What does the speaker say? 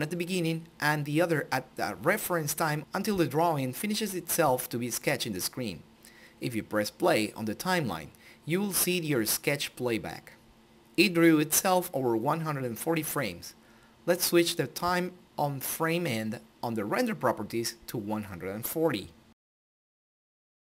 at the beginning and the other at the reference time until the drawing finishes itself to be sketched in the screen. If you press play on the timeline, you will see your sketch playback. It drew itself over 140 frames. Let's switch the time on frame end on the render properties to 140.